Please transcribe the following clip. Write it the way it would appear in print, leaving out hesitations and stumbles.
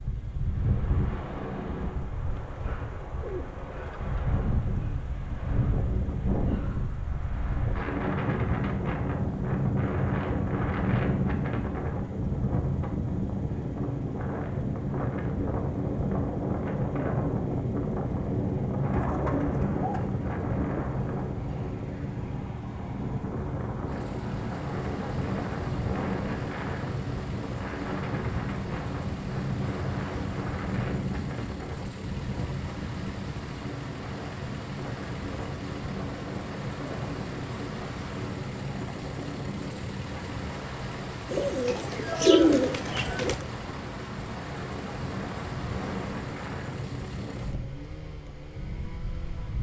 (no speech)